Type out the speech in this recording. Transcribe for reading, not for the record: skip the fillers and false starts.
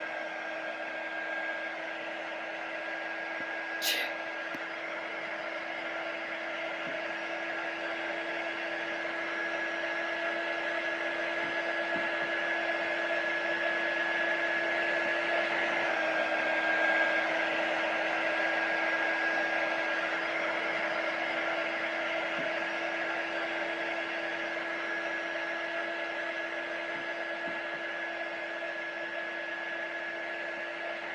(no speech)